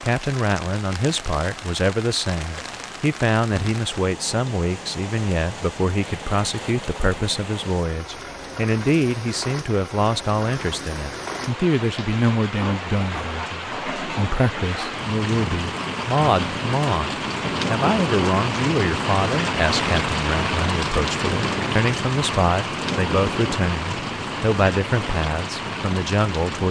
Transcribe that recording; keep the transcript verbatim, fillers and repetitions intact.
Captain Ratlin, on his part, was ever the same. He found that he must wait some weeks even yet before he could prosecute the purpose of his voyage, and indeed he seemed to have lost all interest in it. In theory, there should be no more damage done to the engine. In practice, there will be. Maud, Maud, have I ever wronged you or your father? Asked Captain Ratlin reproachfully. Turning from the spot, they both returned, though by different paths, from the jungle toward